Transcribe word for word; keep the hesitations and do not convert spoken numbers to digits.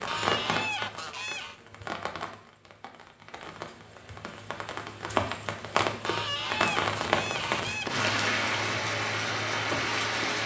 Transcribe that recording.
(no speech)